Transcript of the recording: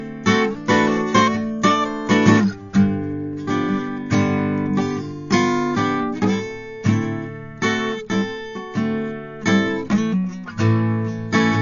(no speech)